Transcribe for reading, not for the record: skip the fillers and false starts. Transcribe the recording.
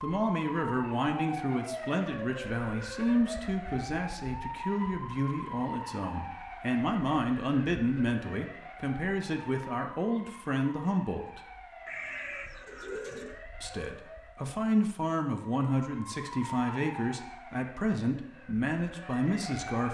The Maumee River, winding through its splendid rich valley, seems to possess a peculiar beauty all its own, and my mind, unbidden mentally, compares it with our old friend the Humboldt. Stead, a fine farm of 165 acres, at present managed by Mrs. Garfield.